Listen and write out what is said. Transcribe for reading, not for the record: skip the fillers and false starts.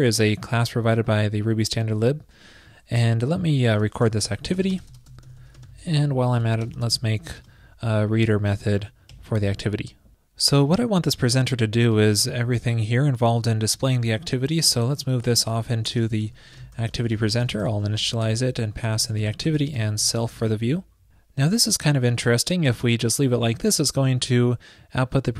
is a class provided by the Ruby standard lib. And let me record this activity. And while I'm at it, let's make a reader method for the activity. So what I want this presenter to do is everything here involved in displaying the activity. So let's move this off into the activity presenter. I'll initialize it and pass in the activity and self for the view. Now this is kind of interesting. If we just leave it like this, it's going to output the